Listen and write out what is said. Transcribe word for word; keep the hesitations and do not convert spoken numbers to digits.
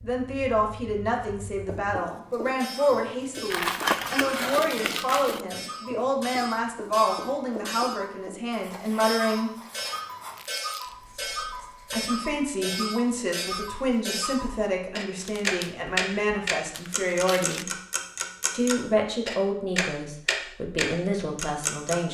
Then Theodulf heeded nothing save the battle, but ran forward hastily, and those warriors followed him, the old man last of all, holding the hauberk in his hand, and muttering, "I can fancy he winces with a twinge of sympathetic understanding at my manifest inferiority." Two wretched old negroes would be in little personal danger